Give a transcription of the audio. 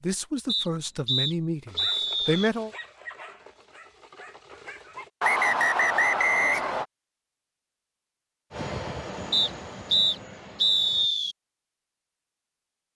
This was the first of many meetings. They met all...